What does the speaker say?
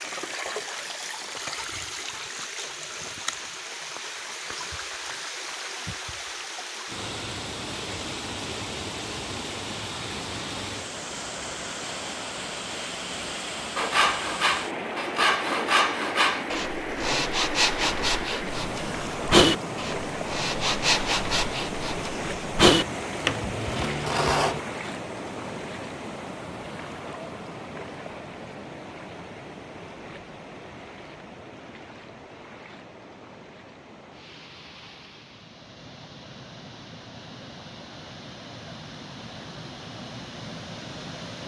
(no speech)